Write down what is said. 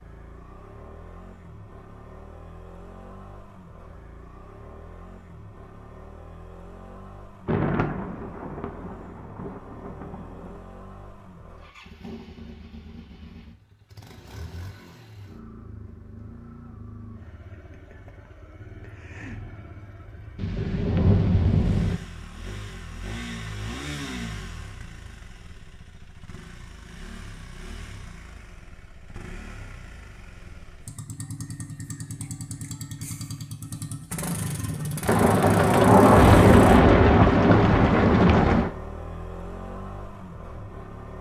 (no speech)